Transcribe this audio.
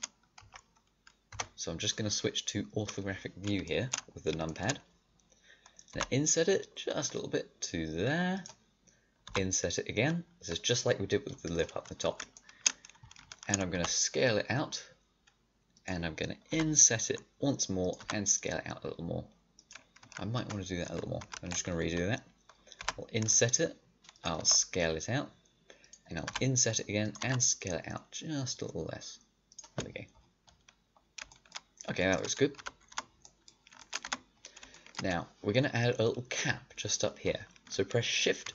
So I'm just going to switch to orthographic view here with the numpad. Now inset it just a little bit to there. Inset it again. This is just like we did with the lip up the top. And I'm going to scale it out. And I'm going to inset it once more and scale it out a little more. I might want to do that a little more. I'm just going to redo that. I'll inset it. I'll scale it out. And I'll inset it again and scale it out just a little less. There we go. Okay, that looks good. Now, we're going to add a little cap just up here. So press Shift